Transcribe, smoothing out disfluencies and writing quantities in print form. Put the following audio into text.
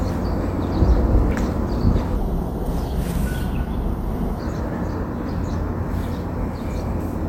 (no speech)